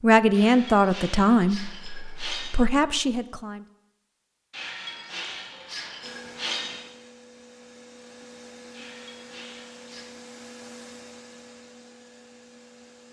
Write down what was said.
Raggedy Ann thought at the time. Perhaps she had climbed.